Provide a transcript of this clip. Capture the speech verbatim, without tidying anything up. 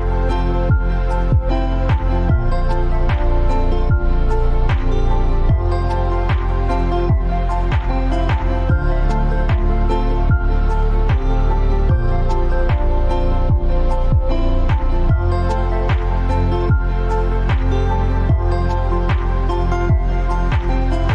(no speech)